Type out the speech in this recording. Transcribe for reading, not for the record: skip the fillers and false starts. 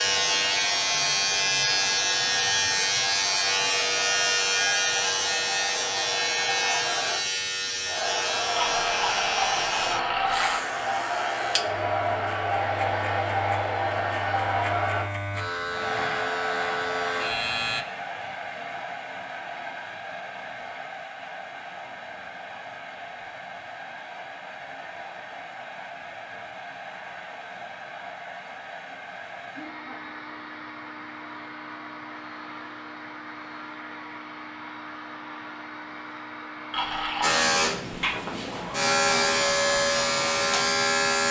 (no speech)